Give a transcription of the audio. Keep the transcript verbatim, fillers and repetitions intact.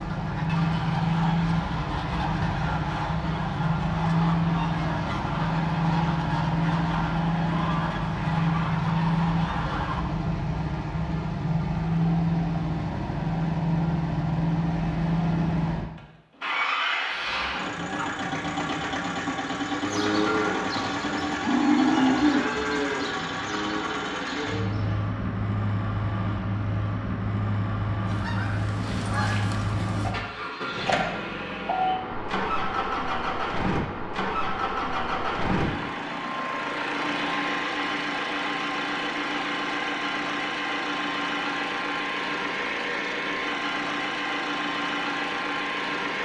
(no speech)